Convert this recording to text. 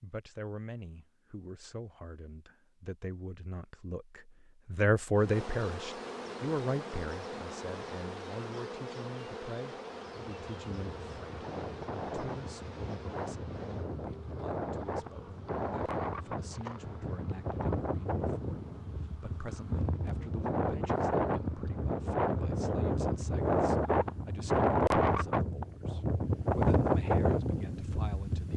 But there were many who were so hardened that they would not look. Therefore they perished. You are right, Barry, I said, and while you were teaching me to pray, I'll be teaching you to fight. Between us, one progressive man will be light to us both, for the scenes which were enacted in the arena before. But presently, after the wooden benches had been pretty well filled by slaves and seconds, I discovered the bodies of the boulders. Within them, hares began to file into the